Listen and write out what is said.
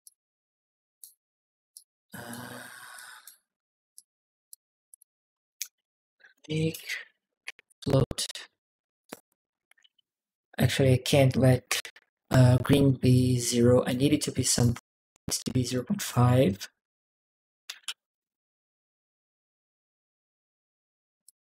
Make float. Actually, I can't let green be 0. I need it to be something. It needs to be 0.5.